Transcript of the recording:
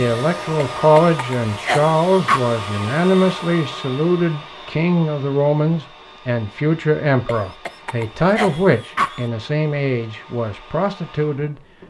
The Electoral College and Charles was unanimously saluted King of the Romans and future Emperor, a title which, in the same age, was prostituted